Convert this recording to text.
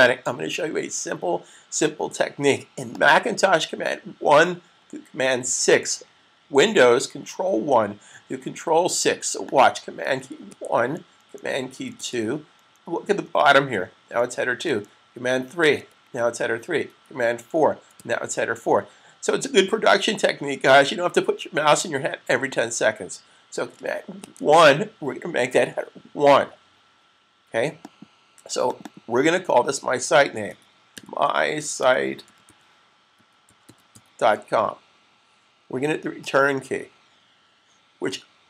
I'm going to show you a simple technique. In Macintosh Command 1 through Command 6, Windows Control 1 through Control 6. So watch Command key 1, Command key 2. Look at the bottom here. Now it's header 2. Command 3. Now it's header 3. Command 4. Now it's header 4. So it's a good production technique, guys. You don't have to put your mouse in your hand every 10 seconds. So Command 1, we're going to make that header 1. Okay? So we're going to call this my site name. mysite.com. We're going to hit the return key, which